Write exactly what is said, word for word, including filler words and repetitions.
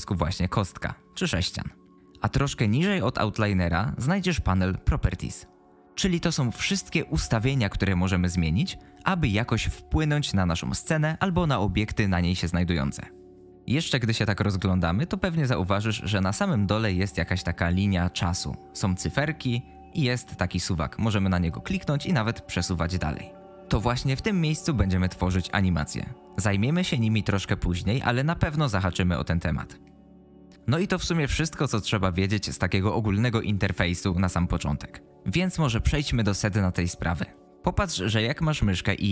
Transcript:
właśnie kostka czy sześcian. A troszkę niżej od Outlinera znajdziesz panel Properties, czyli to są wszystkie ustawienia, które możemy zmienić, aby jakoś wpłynąć na naszą scenę albo na obiekty na niej się znajdujące. Jeszcze gdy się tak rozglądamy, to pewnie zauważysz, że na samym dole jest jakaś taka linia czasu. Są cyferki i jest taki suwak. Możemy na niego kliknąć i nawet przesuwać dalej. To właśnie w tym miejscu będziemy tworzyć animacje. Zajmiemy się nimi troszkę później, ale na pewno zahaczymy o ten temat. No i to w sumie wszystko, co trzeba wiedzieć z takiego ogólnego interfejsu na sam początek. Więc może przejdźmy do sedna tej sprawy. Popatrz, że jak masz myszkę i